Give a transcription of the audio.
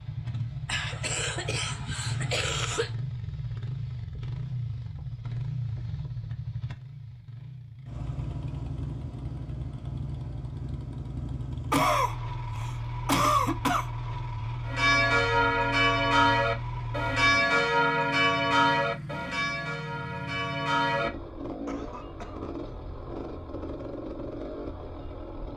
(no speech)